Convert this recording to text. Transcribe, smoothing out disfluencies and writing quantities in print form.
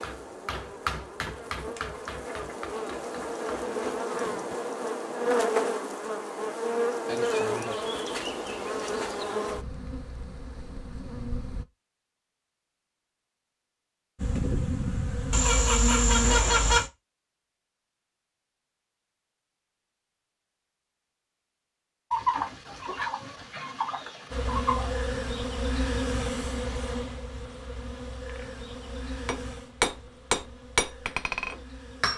(no speech)